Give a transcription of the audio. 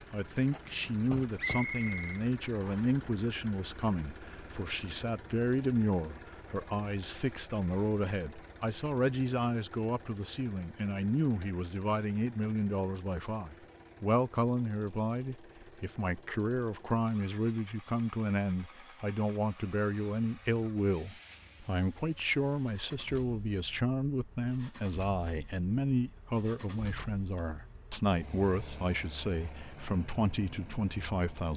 I think she knew that something in the nature of an inquisition was coming, for she sat very demure, her eyes fixed on the road ahead. I saw Reggie's eyes go up to the ceiling, and I knew he was dividing $8 million by 5. "Well, Cullen," he replied, "if my career of crime is really to come to an end, I don't want to bear you any ill will. I am quite sure my sister will be as charmed with them as I and many other of my friends are. Last night worth, I should say, from $20,000 to $25,000.